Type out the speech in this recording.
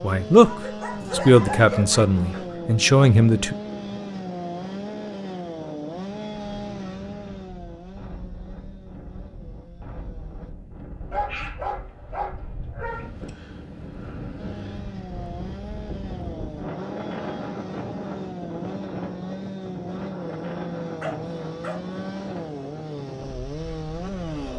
"Why, look!" squealed the captain suddenly, and showing him the two.